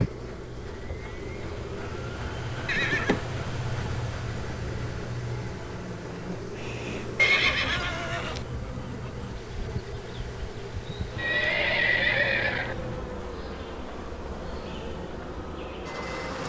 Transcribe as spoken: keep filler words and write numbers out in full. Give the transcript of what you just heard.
(no speech)